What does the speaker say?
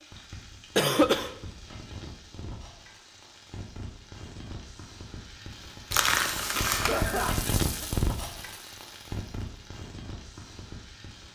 (no speech)